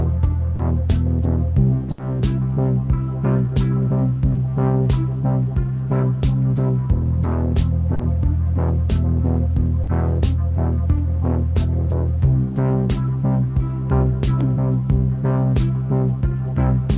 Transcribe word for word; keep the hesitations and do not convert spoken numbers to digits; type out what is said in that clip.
(no speech)